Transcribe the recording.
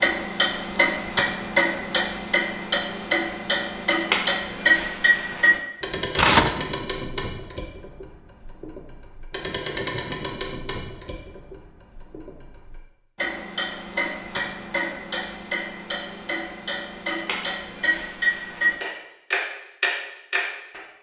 (no speech)